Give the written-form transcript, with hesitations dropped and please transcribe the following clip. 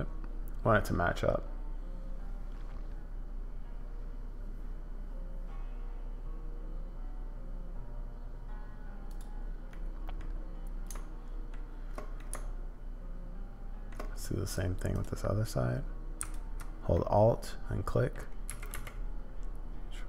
want it to match up. Let's do the same thing with this other side. Hold Alt and click.